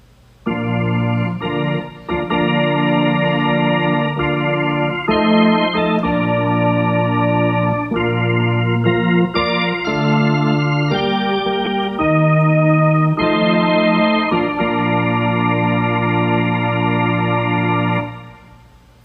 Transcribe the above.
(no speech)